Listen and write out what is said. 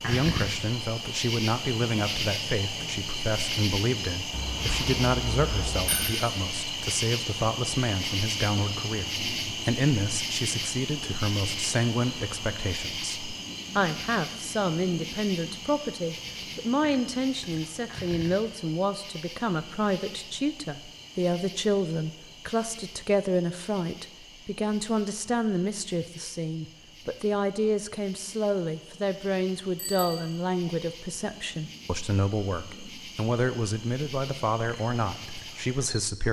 The young Christian felt that she would not be living up to that faith that she professed and believed in if she did not exert herself to the utmost to save the thoughtless man from his downward career. And in this she succeeded to her most sanguine expectations. I have some independent property, but my intention in settling in Milton was to become a private tutor. The other children, clustered together in affright, began to understand the mystery of the scene, but the ideas came slowly, for their brains were dull and languid of perception. Published a noble work, and whether it was admitted by the father or not, she was his superior.